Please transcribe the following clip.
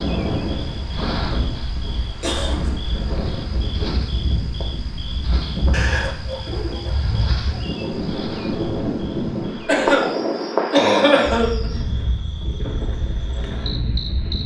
(no speech)